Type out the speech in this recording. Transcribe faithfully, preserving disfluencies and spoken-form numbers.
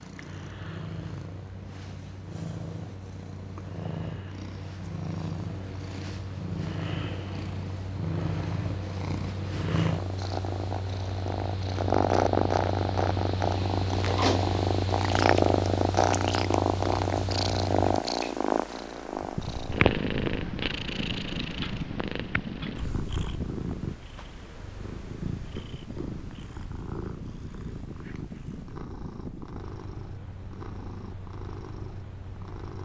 (no speech)